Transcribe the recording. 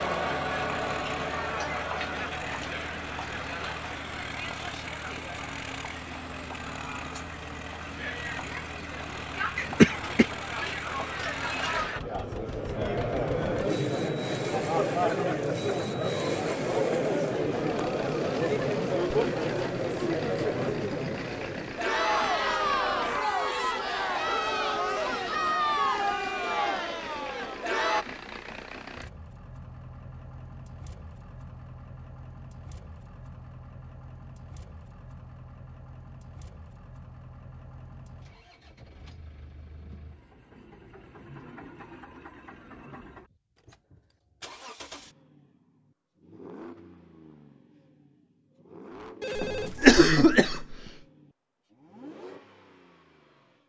(no speech)